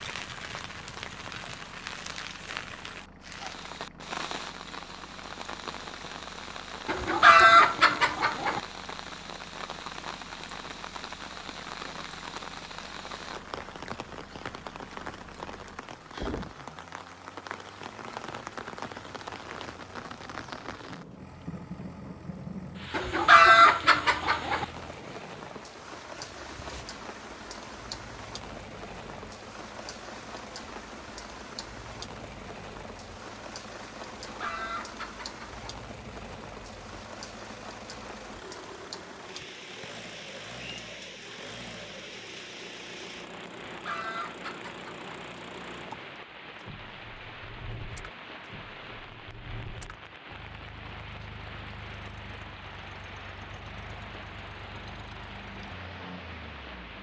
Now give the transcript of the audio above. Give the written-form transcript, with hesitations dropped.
(no speech)